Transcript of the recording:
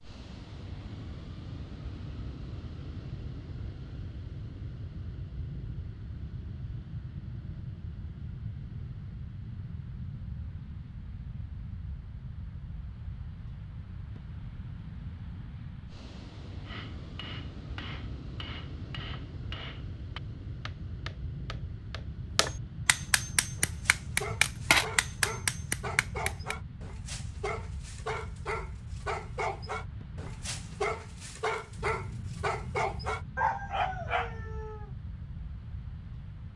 (no speech)